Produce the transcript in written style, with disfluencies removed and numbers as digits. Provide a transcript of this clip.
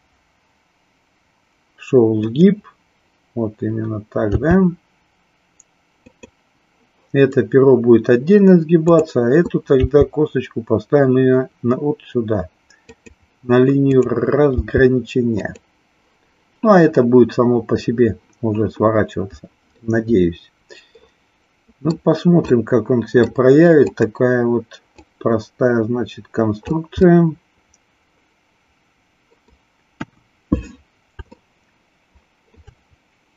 шел сгиб. Вот именно так, да. Это перо будет отдельно сгибаться, а эту тогда косточку поставим ее вот сюда, на линию разграничения. Ну а это будет само по себе уже сворачиваться, надеюсь. Ну посмотрим, как он себя проявит. Такая вот простая, значит, конструкция.